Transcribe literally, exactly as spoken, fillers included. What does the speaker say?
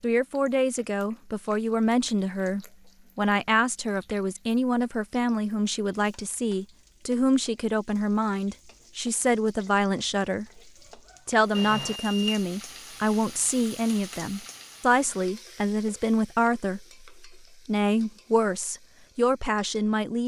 Three or four days ago, before you were mentioned to her, when I asked her if there was anyone of her family whom she would like to see, to whom she could open her mind, she said with a violent shudder, "Tell them not to come near me. I won't see any of them." Precisely as it has been with Arthur. Nay, worse, your passion might lead